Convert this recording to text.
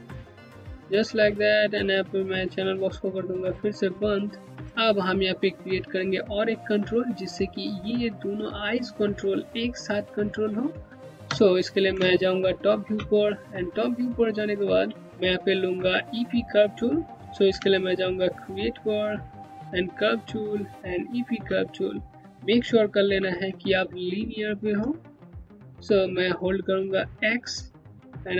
Just like that. And यहाँ पे मैं चैनल बॉक्स को कर दूंगा फिर से बंद। अब हम यहाँ पे क्रिएट करेंगे और एक कंट्रोल जिससे कि ये दोनों आइज कंट्रोल एक साथ कंट्रोल हो। सो इसके लिए मैं जाऊंगा टॉप व्यू पर एंड टॉप व्यू पर जाने के बाद मैं यहाँ पे लूंगा EP कर्व टूल। सो इसके लिए मैं जाऊंगा क्रिएट पर and curve tool and EP curve tool. Make sure कर लेना है कि आप लीनियर पे हो। सो मैं होल्ड करूंगा X एंड